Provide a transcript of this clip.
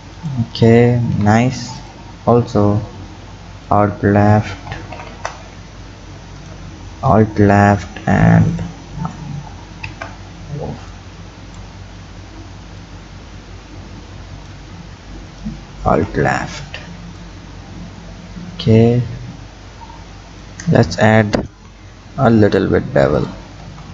Okay, nice. Also alt left and alt left. Okay, let's add a little bit bevel.